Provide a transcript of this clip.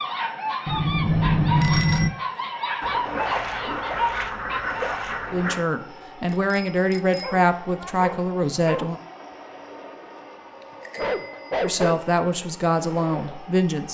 Blue shirt and wearing a dirty red cap with tricolor rosette on yourself that which was God's alone. Vengeance.